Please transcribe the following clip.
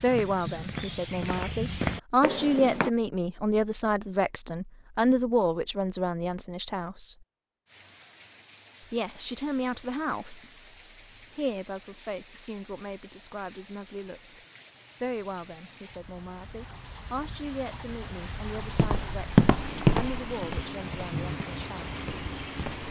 "Very well, then," he said more mildly. "Ask Juliet to meet me on the other side of the Rexton, under the wall which runs round the unfinished house." "Yes, she turned me out of the house." Here Basil's face assumed what may be described as an ugly look. "Very well, then," he said more mildly. "Ask Juliet to meet me on the other side of the Rexton, under the wall which runs round the unfinished house."